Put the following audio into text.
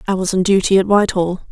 I was on duty at Whitehall.